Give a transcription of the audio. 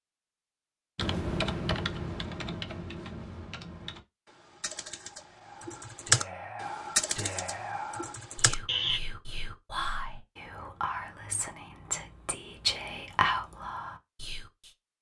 You are listening to DJ Outlaw.